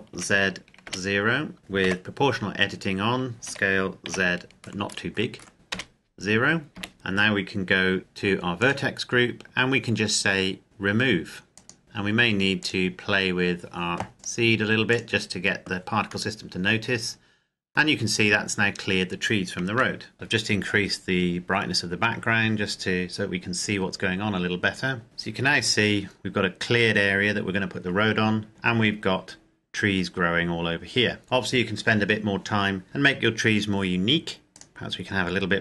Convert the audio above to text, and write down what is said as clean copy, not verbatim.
Z0 with proportional editing on, scale Z but not too big, 0. And now we can go to our vertex group and we can just say remove. And we may need to play with our seed a little bit just to get the particle system to notice. And you can see that's now cleared the trees from the road. I've just increased the brightness of the background just so we can see what's going on a little better. So you can now see we've got a cleared area that we're going to put the road on, and we've got trees growing all over here. Obviously you can spend a bit more time and make your trees more unique. Perhaps we can have a little bit